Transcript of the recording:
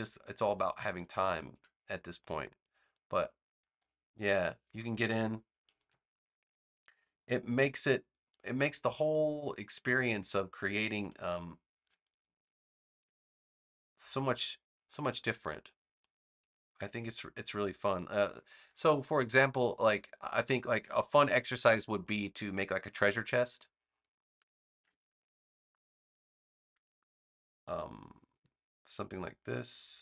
it's all about having time at this point. But yeah, you can get in. It makes the whole experience of creating so much different. I think it's really fun. So for example, like I think like a fun exercise would be to make like a treasure chest. Something like this.